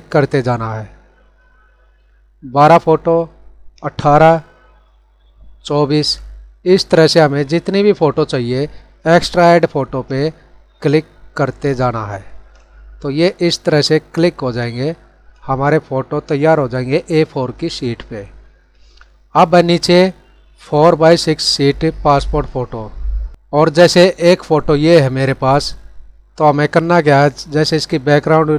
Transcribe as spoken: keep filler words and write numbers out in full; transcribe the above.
करते जाना है। बारह फ़ोटो, अट्ठारह, चौबीस, इस तरह से हमें जितनी भी फ़ोटो चाहिए एक्स्ट्रा ऐड फ़ोटो पे क्लिक करते जाना है। तो ये इस तरह से क्लिक हो जाएंगे, हमारे फ़ोटो तैयार हो जाएंगे ए फोर की शीट पे। अब नीचे four by six sheet passport photo, और जैसे एक फ़ोटो ये है मेरे पास, तो हमें करना क्या है, जैसे इसकी बैकग्राउंड